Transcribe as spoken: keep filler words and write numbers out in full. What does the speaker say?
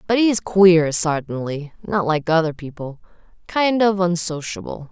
But he's queer, certainly, not like other people. Kind of unsociable.